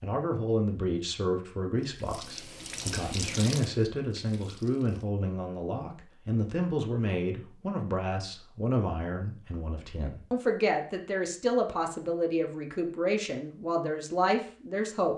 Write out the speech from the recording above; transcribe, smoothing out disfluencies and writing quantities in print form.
An auger hole in the breech served for a grease box. The cotton string assisted a single screw in holding on the lock, and the thimbles were made, one of brass, one of iron, and one of tin. Don't forget that there is still a possibility of recuperation. While there's life, there's hope.